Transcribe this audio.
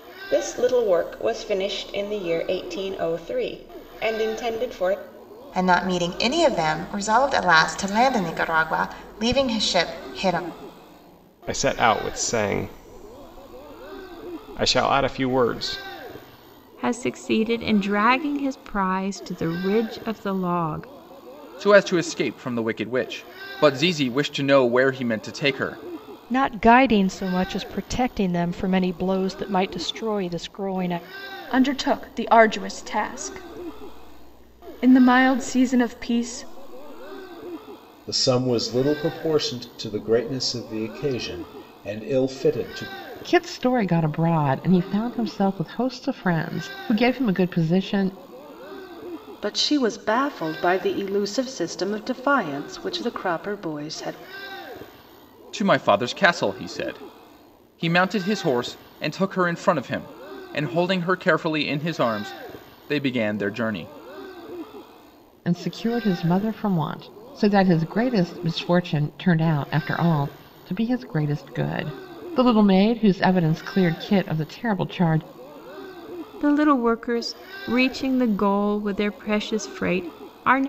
This little work was finished in the year 1803, and intended for... And not meeting any of them, resolved at last to land in Nicaragua, leaving his ship hidden. I set out with saying, I shall add a few words. Has succeeded in dragging his prize to the ridge of the log, so as to escape from the wicked witch. But Zizi wished to know where he meant to take her, not guiding so much as protecting them from any blows that might destroy this growing. Undertook the arduous task. In the mild season of peace, the sum was little proportioned to the greatness of the occasion, and ill-fitted to... Kit's story got abroad, and he found himself with hosts of friends who gave him a good position. But she was baffled by the elusive system of defiance which the Cropper boys had. To my father's castle, he said. He mounted his horse and took her in front of him, and holding her carefully in his arms, they began their journey. And secured his mother from want, so that his greatest misfortune turned out, after all, to be his greatest good. The little maid, whose evidence cleared Kit of the terrible charge. The little workers, reaching the goal with their precious freight, are